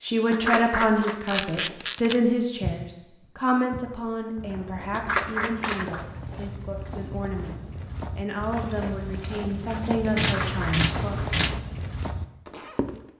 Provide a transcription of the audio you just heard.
She would tread upon his carpet, sit in his chairs, comment upon, and perhaps even handle, his books and ornaments, and all of them would retain something of her charm for her.